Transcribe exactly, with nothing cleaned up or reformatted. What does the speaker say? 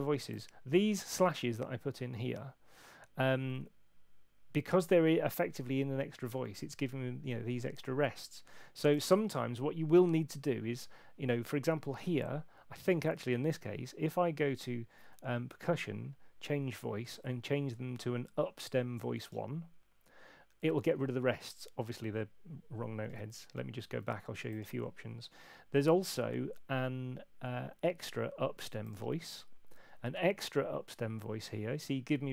voices. These slashes that I put in here, um, because they're effectively in an extra voice, it's giving them, you know, these extra rests. So sometimes what you will need to do is, you know, for example here, I think actually in this case, if I go to um, percussion, change voice, and change them to an up stem voice one, it will get rid of the rests. Obviously they're wrong note heads. Let me just go back, I'll show you a few options. There's also an uh, extra up stem voice, an extra up stem voice here. So you give me